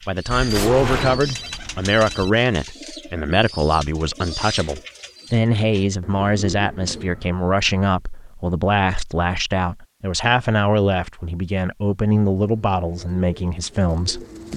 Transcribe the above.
By the time the world recovered, America ran it, and the medical lobby was untouchable. Thin haze of Mars's atmosphere came rushing up while the blast lashed out. There was half an hour left when he began opening the little bottles and making his films.